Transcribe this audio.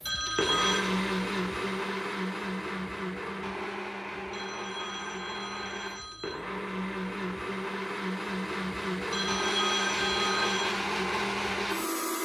(no speech)